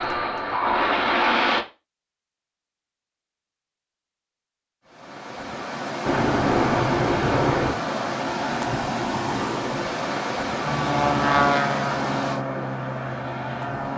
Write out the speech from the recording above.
(no speech)